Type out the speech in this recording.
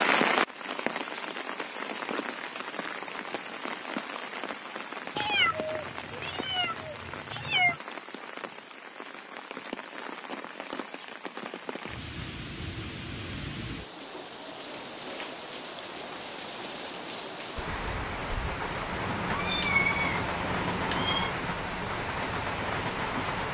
(no speech)